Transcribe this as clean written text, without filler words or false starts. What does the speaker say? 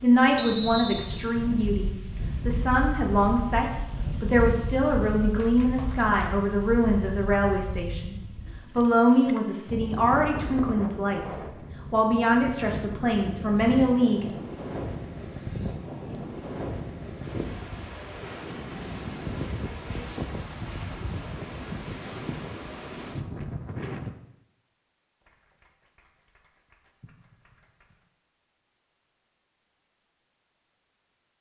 The night was one of extreme beauty. The sun had long set, but there was still a rosy gleam in the sky over the ruins of the railway station. Below me was the city already twinkling with lights, while beyond it stretched the plains for many a league.